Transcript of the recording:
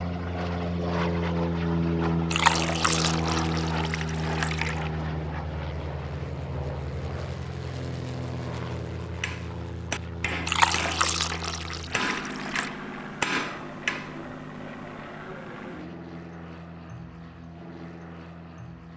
(no speech)